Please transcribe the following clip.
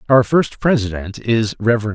Our first president is Rev.